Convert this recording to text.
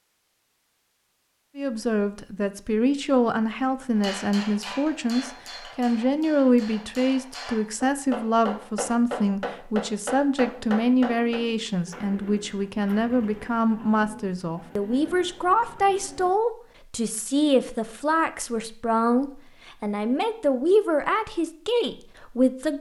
We observed that spiritual unhealthiness and misfortunes can generally be traced to excessive love for something which is subject to many variations and which we can never become masters of. The weaver's craft I stole to see if the flax were sprung, and I met the weaver at his gate with the